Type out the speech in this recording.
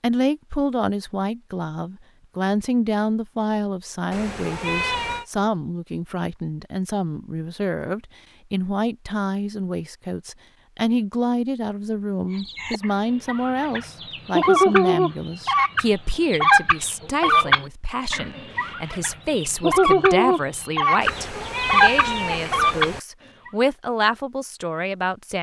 and Lake pulled on his white glove, glancing down the file of silent waiters, some looking frightened and some reserved, in white ties and waistcoats, and he glided out of the room, his mind somewhere else, like a somnambulist. He appeared to be stifling with passion, and his face was cadaverously white. Engagingly it spooks, with a laughable story about